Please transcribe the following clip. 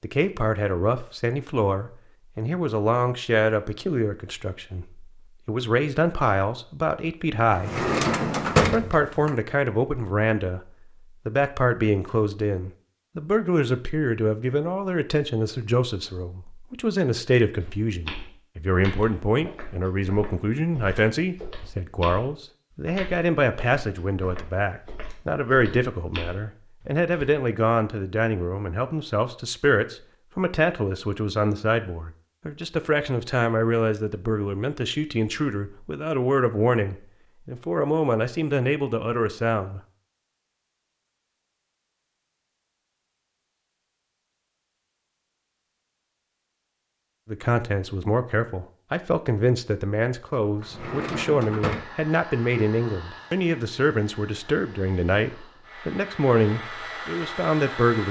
The cave part had a rough, sandy floor, and here was a long shed of peculiar construction. It was raised on piles, about 8 feet high. The front part formed a kind of open veranda, the back part being closed in. The burglars appeared to have given all their attention to Sir Joseph's room, which was in a state of confusion. "A very important point, and a reasonable conclusion, I fancy," said Quarles. They had got in by a passage window at the back, not a very difficult matter, and had evidently gone to the dining room and helped themselves to spirits from a Tantalus which was on the sideboard. For just a fraction of time I realized that the burglar meant to shoot the intruder without a word of warning, and for a moment I seemed unable to utter a sound. The contents was more careful. I felt convinced that the man's clothes, which were shown to me, had not been made in England. Many of the servants were disturbed during the night, but next morning it was found that burglars